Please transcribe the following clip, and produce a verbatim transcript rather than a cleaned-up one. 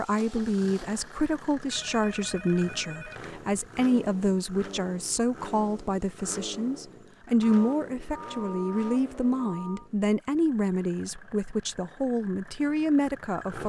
I believe, as critical dischargers of nature as any of those which are so called by the physicians, and do more effectually relieve the mind than any remedies with which the whole materia medica of